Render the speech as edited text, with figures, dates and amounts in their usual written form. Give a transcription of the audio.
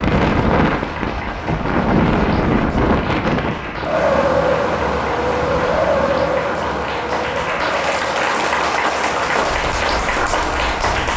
(no speech)